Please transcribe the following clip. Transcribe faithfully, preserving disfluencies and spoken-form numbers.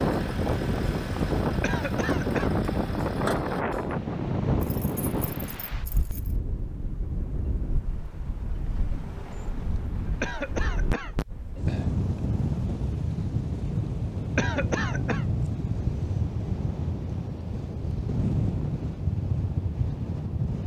(no speech)